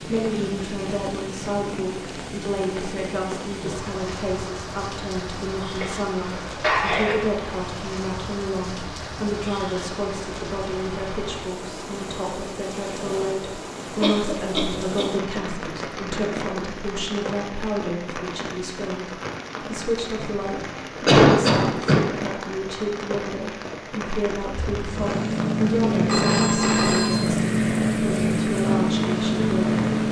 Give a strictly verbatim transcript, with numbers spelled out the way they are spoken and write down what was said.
Many German cycle blames their ghastly discoloured faces upturned to the morning sunlight until the dead car came rattling along, and the drivers hoisted the body with their pitchforks on the top of their dreadful load, when Master opened a golden casket and took from it a portion of red powder for each of these women. He switched off the light, and the sound through the curtain into the window, and peered out through the fog, and yonder sat the sea looking into a large ancient room.